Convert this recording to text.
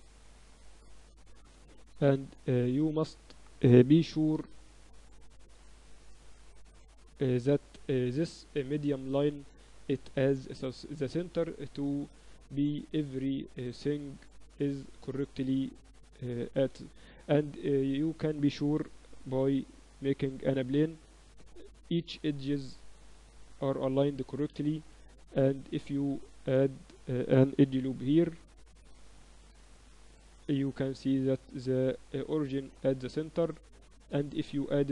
and you must be sure that this medium line it as the center to be everything is correctly at, and you can be sure by making an plane each edges are aligned correctly. And if you add an edge loop here, you can see that the origin at the center, and if you add